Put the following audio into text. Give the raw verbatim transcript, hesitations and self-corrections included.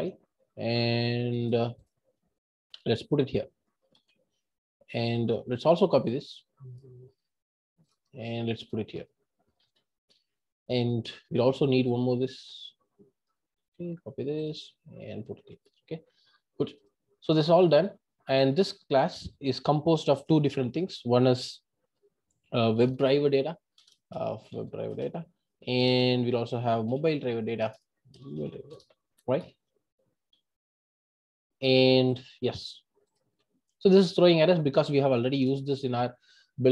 right? And uh, let's put it here. And uh, let's also copy this. And let's put it here. And we'll also need one more this. Okay, copy this and put it here. Okay, good. So this is all done. And this class is composed of two different things. One is uh, web driver data, uh, web driver data, and we'll also have mobile driver data, right? And yes, so this is throwing errors because we have already used this in our